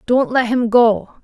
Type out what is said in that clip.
Don't let him go.